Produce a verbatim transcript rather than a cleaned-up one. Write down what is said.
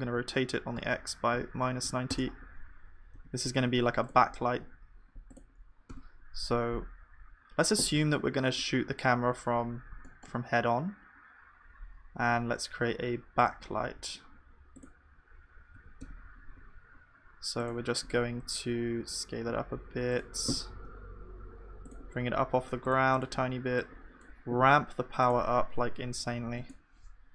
I'm going to rotate it on the X by minus ninety. This is going to be like a backlight. So let's assume that we're going to shoot the camera from, from head on. And let's create a backlight. So we're just going to scale it up a bit. Bring it up off the ground a tiny bit. Ramp the power up like insanely.